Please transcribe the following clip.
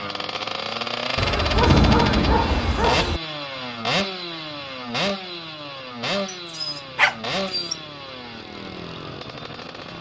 (no speech)